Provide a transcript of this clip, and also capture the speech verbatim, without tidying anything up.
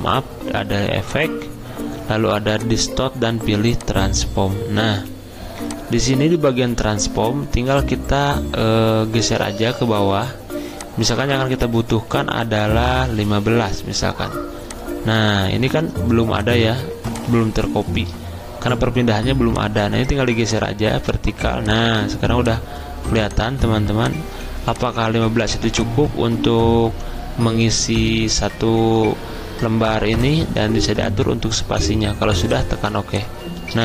maaf ada efek, lalu ada distort dan pilih transform. Nah, di sini di bagian transform tinggal kita e, geser aja ke bawah. Misalkan yang akan kita butuhkan adalah lima belas misalkan. Nah, ini kan belum ada ya, belum tercopy karena perpindahannya belum ada. Nah, ini tinggal digeser aja vertikal. Nah, sekarang udah kelihatan teman-teman. Apakah lima belas itu cukup untuk mengisi satu lembar ini, dan bisa diatur untuk spasinya. Kalau sudah, tekan OK.